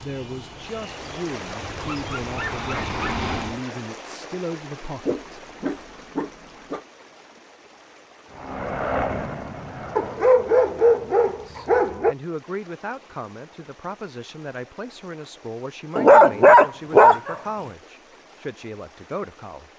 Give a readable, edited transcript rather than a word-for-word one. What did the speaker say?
There was just room to creep in off the ground, leaving it still over the pocket. And who agreed without comment to the proposition that I place her in a school where she might remain until she was ready for college, should she elect to go to college.